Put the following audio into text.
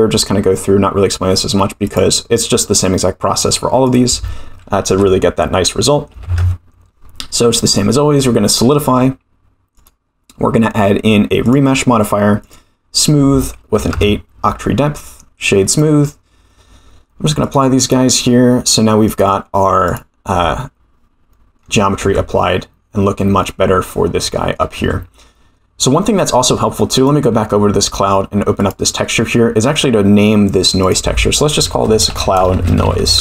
just kind of go through, not really explain this as much because it's just the same exact process for all of these to really get that nice result. So it's the same as always. We're going to solidify. We're going to add in a remesh modifier, smooth with an 8 octree depth, shade smooth. I'm just going to apply these guys here. So now we've got our geometry applied and looking much better for this guy up here. So one thing that's also helpful too, let me go back over to this cloud and open up this texture here, is actually to name this noise texture. So let's just call this cloud noise.